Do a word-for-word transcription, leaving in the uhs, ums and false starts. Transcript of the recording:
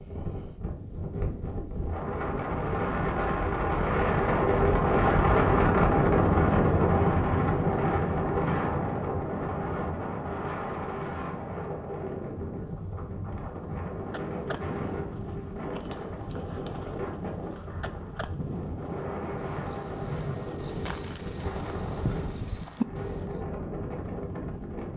(no speech)